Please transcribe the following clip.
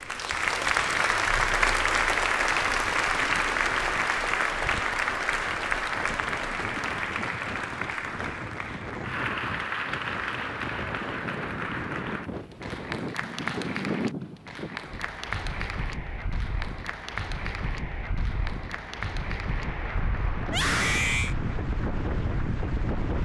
(no speech)